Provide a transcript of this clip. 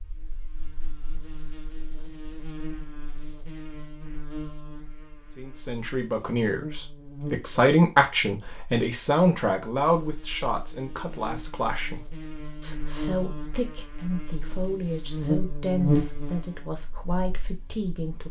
18th-century buccaneers. Exciting action and a soundtrack loud with shots and cutlass clashing. So thick and the foliage so dense that it was quite fatiguing to